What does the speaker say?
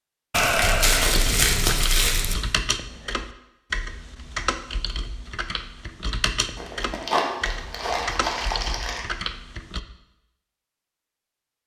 (no speech)